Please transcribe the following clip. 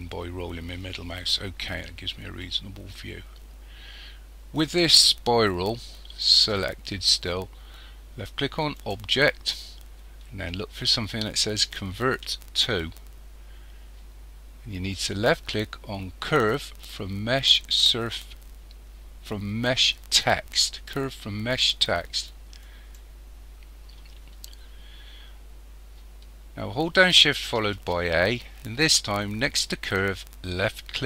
by rolling my middle mouse. Okay, that gives me a reasonable view. With this spiral selected still, left click on Object and then look for something that says Convert to. You need to left click on Curve from Mesh Text. Curve from Mesh Text. Now hold down Shift followed by A, and this time next to Curve left click